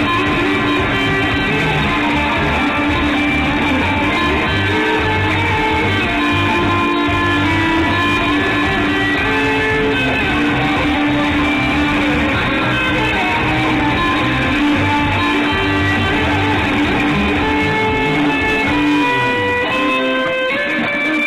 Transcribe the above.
(no speech)